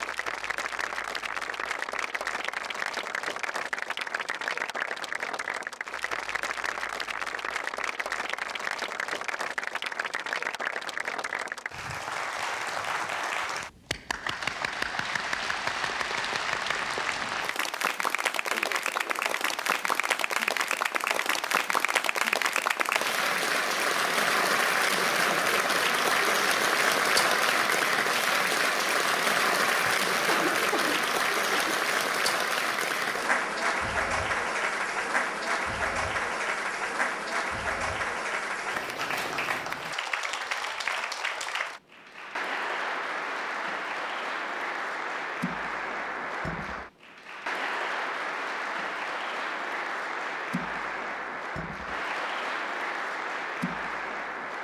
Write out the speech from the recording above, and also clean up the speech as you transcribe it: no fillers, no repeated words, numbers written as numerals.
(no speech)